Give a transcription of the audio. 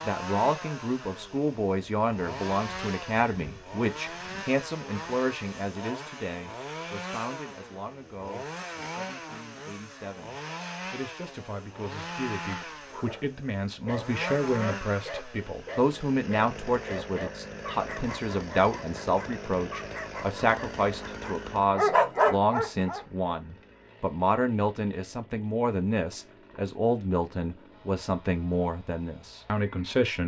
That rollicking group of schoolboys yonder belongs to an academy, which, handsome and flourishing as it is today, was founded as long ago as 1787. It is justified because its purity, which it demands, must be shared with an oppressed people. Those whom it now tortures with its hot pincers of doubt and self-reproach are sacrificed to a cause long since won. But modern Milton is something more than this, as old Milton was something more than this. A concession